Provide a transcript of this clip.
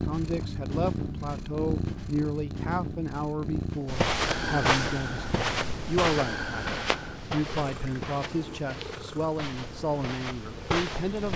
convicts had left the plateau nearly half an hour before, having devastated. "You are right, Captain," replied Pencroft, his chest swelling with sullen anger. "The intendant of